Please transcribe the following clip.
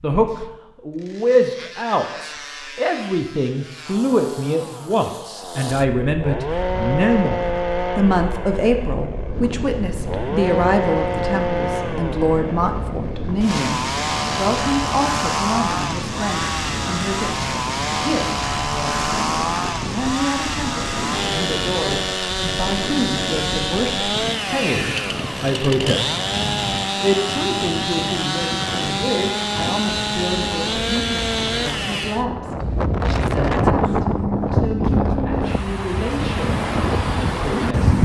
The hook whizzed out. Everything flew at me at once, and I remembered no more. The month of April, which witnessed the arrival of the Temples and Lord Montfort of England, welcomed also to London his friends and her gifts. Here, Henrietta Temple and adored, and by whom he had been worshipped. Hey, I protest. It's something to have been very years. I almost feel it was at last. She said it's a actual relation.